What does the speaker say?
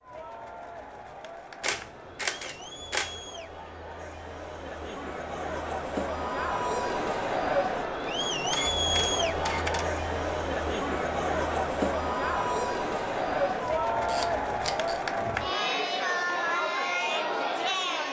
(no speech)